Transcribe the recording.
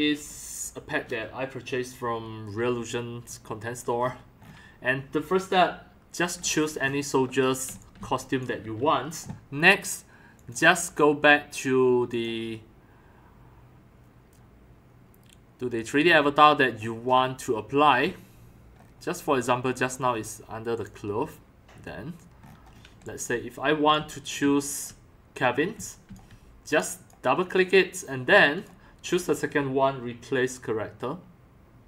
is a pet that I purchased from Reallusion's content store. And the first step, just choose any soldier's costume that you want. Next, just go back to the 3D avatar that you want to apply. Just for example, just now it's under the cloth. Then, let's say if I want to choose Kevin, just double click it and then choose the second one, replace character.